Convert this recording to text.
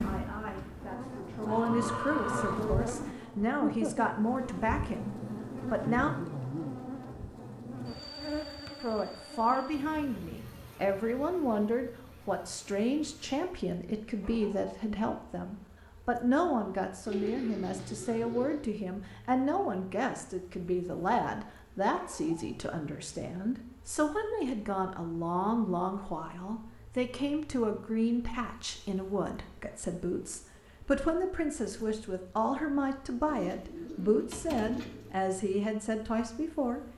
Well, and his crews, of course. Now he's got more to back him. But now, throw it far behind me. Everyone wondered what strange champion it could be that had helped them. But no one got so near him as to say a word to him, and no one guessed it could be the lad. That's easy to understand. So when they had gone a long, long while, they came to a green patch in a wood, said Boots. But when the princess wished with all her might to buy it, Boots said, as he had said twice before,